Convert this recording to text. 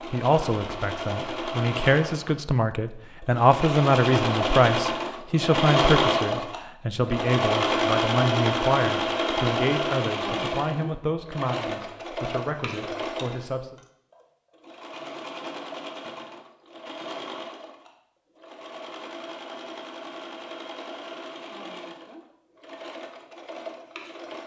He also expects that, when he carries his goods to market, and offers them at a reasonable price, he shall find purchasers, and shall be able, by the money he acquires, to engage others to supply him with those commodities which are requisite for his subsistence.